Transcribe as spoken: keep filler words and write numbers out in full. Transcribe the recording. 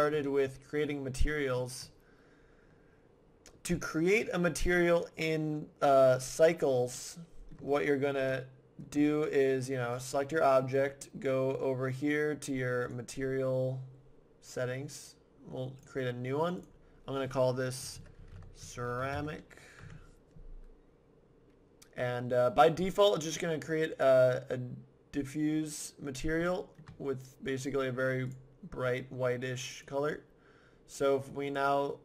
started with creating materials. To create a material in uh, Cycles, what you're going to do is, you know, select your object, go over here to your material settings. We'll create a new one. I'm going to call this ceramic. And uh, by default, it's just going to create a, a diffuse material with basically a very bright whitish color. So if we now